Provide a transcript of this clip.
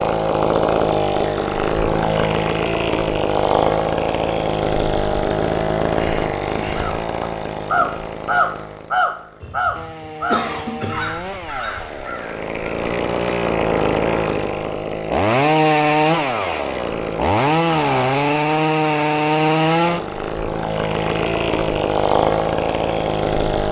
(no speech)